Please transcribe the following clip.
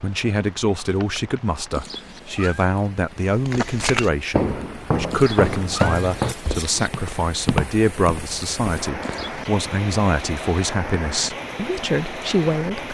When she had exhausted all she could muster, she avowed that the only consideration which could reconcile her to the sacrifice of her dear brother's society was anxiety for his happiness. "Richard," she wailed,